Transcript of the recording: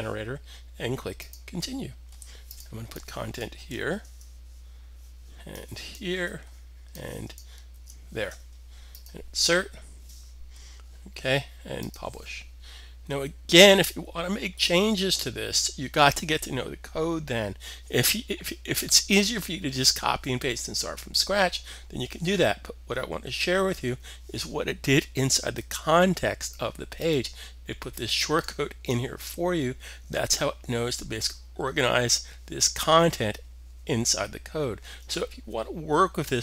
generator and click continue. I'm going to put content here and here and there. And insert, okay, and publish. Now again, if you want to make changes to this, you got to get to know the code then. If it's easier for you to just copy and paste and start from scratch, then you can do that. But what I want to share with you is what it did inside the context of the page. It put this shortcode in here for you. That's how it knows to basically organize this content inside the code. So if you want to work with this